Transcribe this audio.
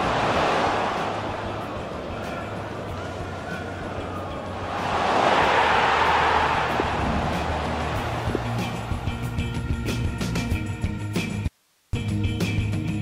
(no speech)